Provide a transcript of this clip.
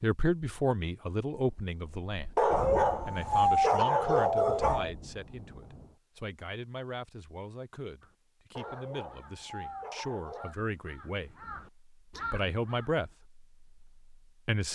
There appeared before me a little opening of the land, and I found a strong current of the tide set into it. So I guided my raft as well as I could to keep in the middle of the stream, sure a very great way. But I held my breath, and as